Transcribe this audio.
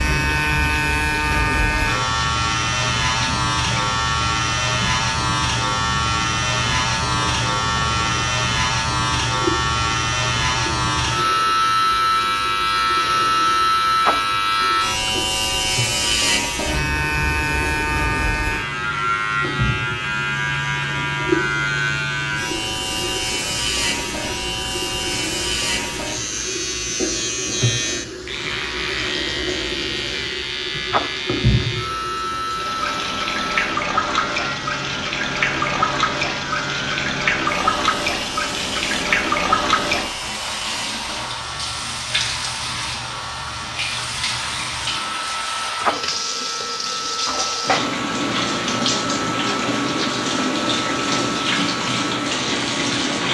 (no speech)